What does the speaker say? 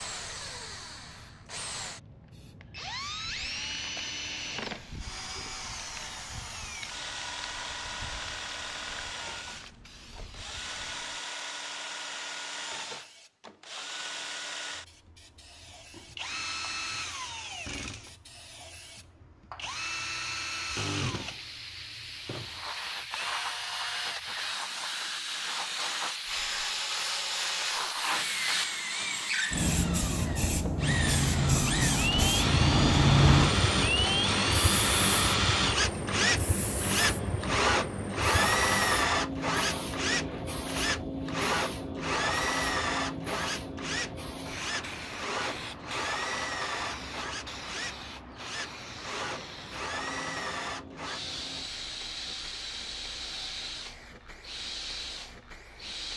(no speech)